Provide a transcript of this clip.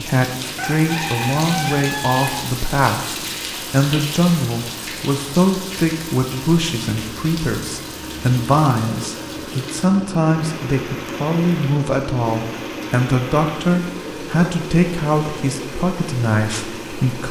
had strayed a long way off the path, and the jungle was so thick with bushes and creepers and vines that sometimes they could hardly move at all, and the doctor had to take out his pocket knife and